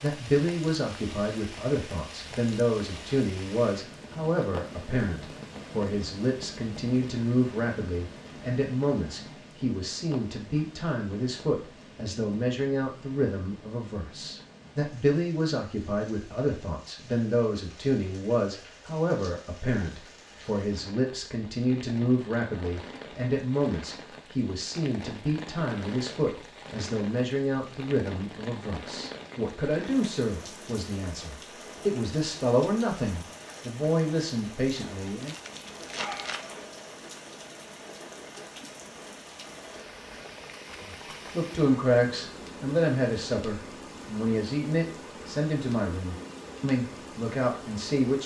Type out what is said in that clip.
That Billy was occupied with other thoughts than those of tuning was, however, apparent, for his lips continued to move rapidly, and at moments he was seen to beat time with his foot, as though measuring out the rhythm of a verse. That Billy was occupied with other thoughts than those of tuning was, however, apparent, for his lips continued to move rapidly, and at moments he was seen to beat time with his foot, as though measuring out the rhythm of a verse. "What could I do, sir?" was the answer. "It was this fellow or nothing." The boy listened patiently. "Look to him, Craggs, and let him have his supper. And when he has eaten it, send him to my room. Look out and see which